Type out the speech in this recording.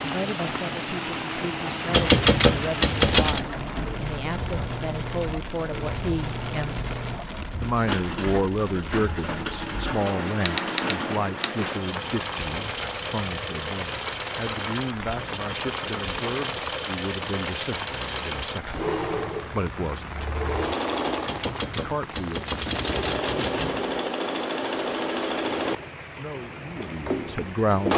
Many by several people completely shredded into irregular blocks, in the absence of any full report of what he, him. The miners wore leather jerkins, and small lamps, whose light flickered fitfully, hung at their belts. Had the green back of our ship been observed, we would have been receptive in a second. But it wasn't. The cartwheels. No, new wheels had ground